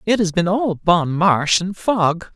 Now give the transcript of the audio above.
It has been all bon marsh and fog.